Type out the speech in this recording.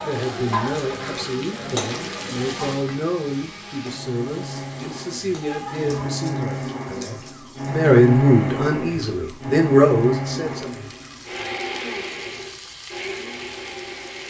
There had been no absolute form, no file known to the servants. Cecilia appeared to see no file. Marian moved uneasily, then rose, said something.